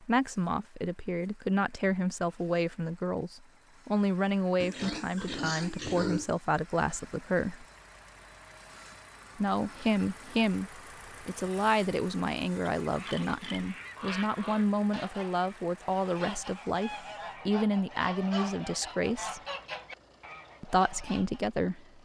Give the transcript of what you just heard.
Maximoff, it appeared, could not tear himself away from the girls, only running away from time to time to pour himself out a glass of liqueur. No, him. It's a lie that it was my anger I loved and not him. Was not one moment of her love worth all the rest of life, even in the agonies of disgrace? Thoughts came together.